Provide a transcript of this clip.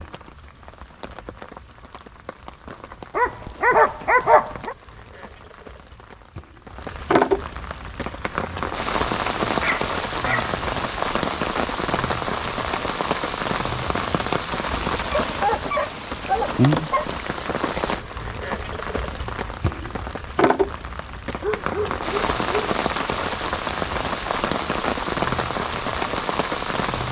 (no speech)